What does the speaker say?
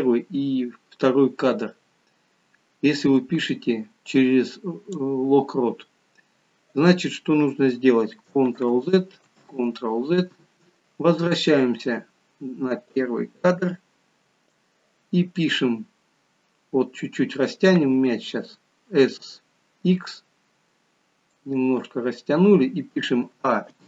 первый и второй кадр, если вы пишете через локрот. Значит, что нужно сделать? Ctrl-Z, Ctrl-Z. Возвращаемся на первый кадр и пишем. Вот чуть-чуть растянем мяч сейчас. SX. Немножко растянули и пишем A.